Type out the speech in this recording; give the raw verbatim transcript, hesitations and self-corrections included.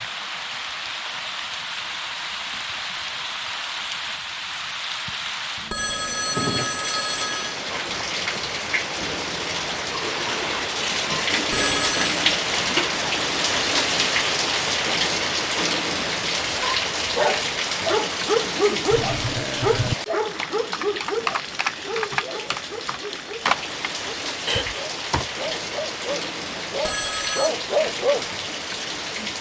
(no speech)